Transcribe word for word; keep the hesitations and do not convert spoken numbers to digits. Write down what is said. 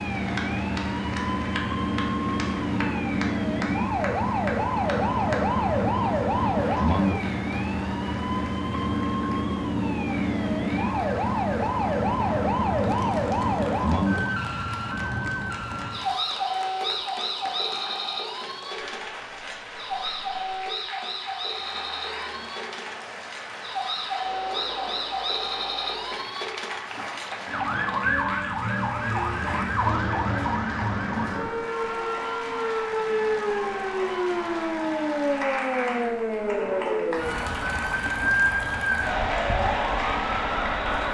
(no speech)